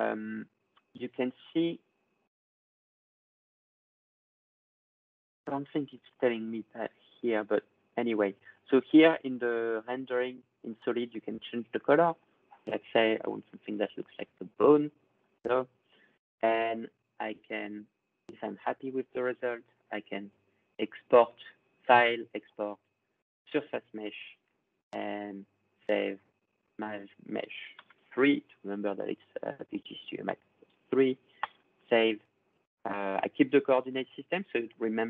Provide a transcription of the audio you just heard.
you can see, I don't think it's telling me that here, but anyway, so here in the rendering in Solid, you can change the color. Let's say I want something that looks like the bone, so, and I can, if I'm happy with the result, I can export file, export surface mesh, and save my mesh 3. Remember that it's PGStream 3. Save. I keep the coordinate system, so it remembers